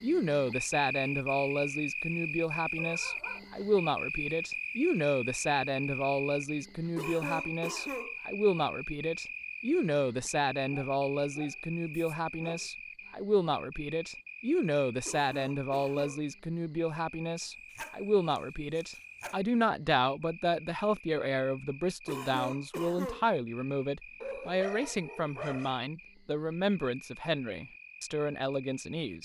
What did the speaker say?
You know the sad end of all Leslie's connubial happiness. I will not repeat it. You know the sad end of all Leslie's connubial happiness. I will not repeat it. You know the sad end of all Leslie's connubial happiness. I will not repeat it. You know the sad end of all Leslie's connubial happiness. I will not repeat it. I do not doubt but that the healthier air of the Bristol Downs will entirely remove it, by erasing from her mind the remembrance of Henry, stir and elegance and ease.